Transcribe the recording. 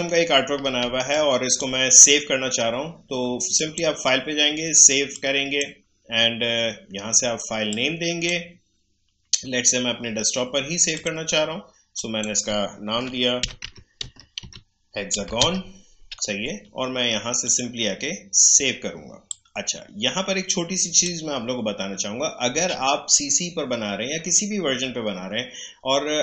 का एक आर्टवर्क बनाया हुआ है और इसको मैं सेव करना चाह रहा हूँ। तो सिंपली आप फाइल पे जाएंगे, सेव करेंगे एंड यहाँ से आप फाइल नेम देंगे। लेट्स से मैं अपने डेस्कटॉप पर ही सेव करना चाह रहा हूँ, सो मैंने इसका नाम दिया हेक्सागोन, सही है, और मैं यहाँ से सिंपली आके सेव करूँगा। अच्छा, यहाँ पर एक छोटी सी चीज़ मैं आप लोगों को बताना चाहूँगा। अगर आप CC पर बना रहे हैं या किसी भी वर्जन पे बना रहे हैं और